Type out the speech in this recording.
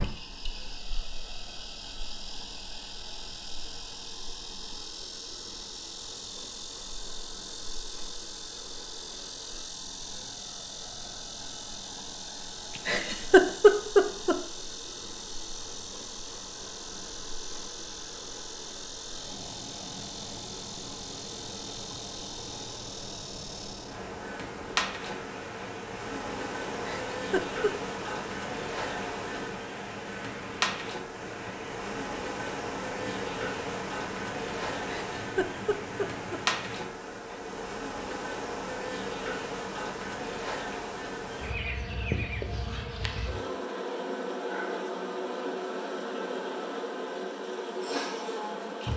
(no speech)